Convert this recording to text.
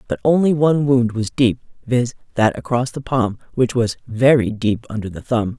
but only one wound was deep, viz. that across the palm, which was very deep under the thumb.